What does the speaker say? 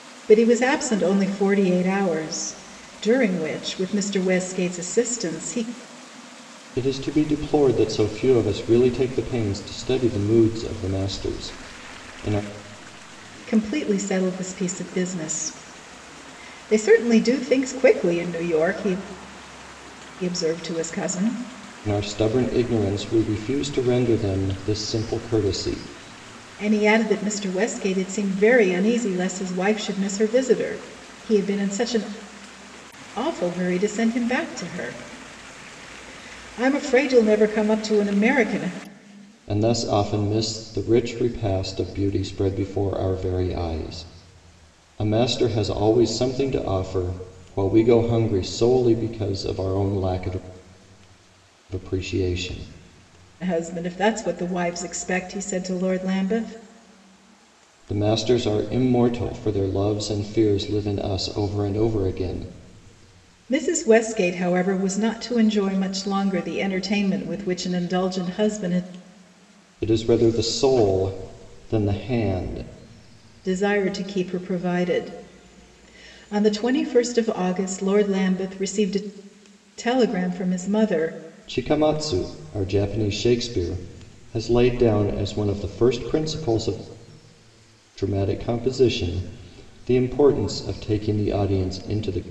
But he was absent only 48 hours, during which, with Mr. Westgate's assistance, It is to be deplored that so few of us really take the pains to study the moods of the masters. Completely settled this piece of business. They certainly do things quickly in New York, he observed to his cousin. In our stubborn ignorance, we refuse to render them this simple courtesy. And he added that Mr. Westgate had seemed very uneasy lest his wife should miss her visitor. He had been in such an awful hurry to send him back to her. "I'm afraid you'll never come up to an American," and thus often miss the rich repast of beauty spread before our very eyes. A master has always something to offer, while we go hungry solely because of our own lack of appreciation. "Husband, if that's what the wives expect," he said to Lord Lambeth. "The masters are immortal, for their loves and fears live in us over and over again." Mrs. Westgate, however, was not to enjoy much longer the entertainment with which an indulgent husband had It is rather the soul than the hand desired to keep her provided. On the 21st of August, Lord Lambeth received a telegram from his mother. Chikamatsu, our Japanese Shakespeare, has laid down as one of the first principles of dramatic composition the importance of taking the audience into the